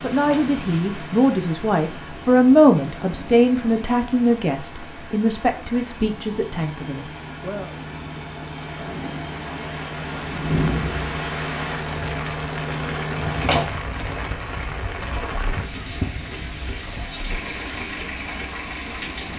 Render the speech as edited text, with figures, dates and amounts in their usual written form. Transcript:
But neither did he, nor did his wife, for a moment abstain from attacking their guest in respect to his speeches at Tankerville. Well,